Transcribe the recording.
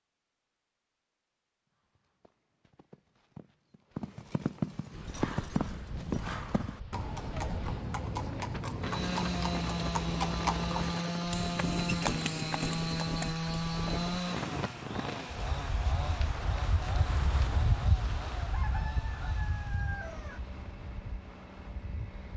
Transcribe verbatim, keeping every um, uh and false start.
(no speech)